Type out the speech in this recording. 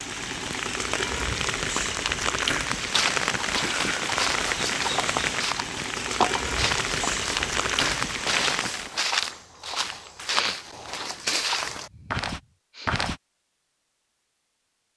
(no speech)